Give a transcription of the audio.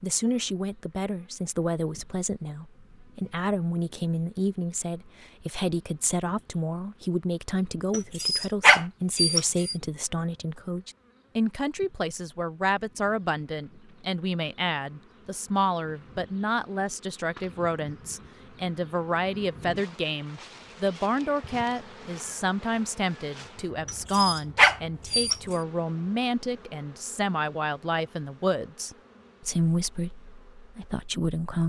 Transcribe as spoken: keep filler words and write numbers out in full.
The sooner she went, the better, since the weather was pleasant now. And Adam, when he came in the evening, said if Hetty could set off tomorrow, he would make time to go with her to Treddleston and see her safe into the Stoniton coach. In country places where rabbits are abundant, and we may add, the smaller but not less destructive rodents, and a variety of feathered game, the barn door cat is sometimes tempted to abscond and take to a romantic and semi-wild life in the woods. Tim whispered, "I thought you wouldn't come."